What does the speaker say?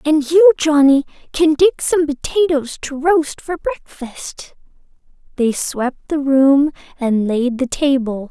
And you, Johnny, can dig some potatoes to roast for breakfast." They swept the room and laid the table,